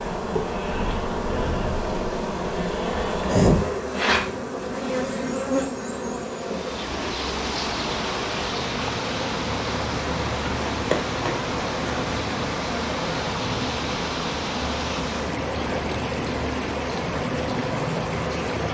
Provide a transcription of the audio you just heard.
(no speech)